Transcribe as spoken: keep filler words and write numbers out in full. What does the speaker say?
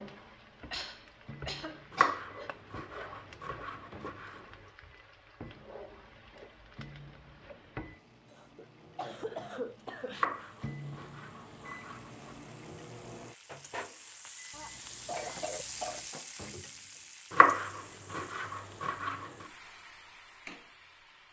(no speech)